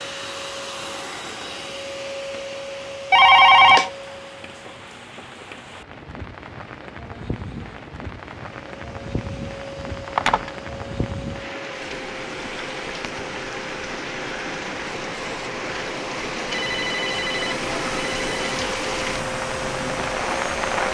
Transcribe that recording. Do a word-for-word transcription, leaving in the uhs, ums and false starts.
(no speech)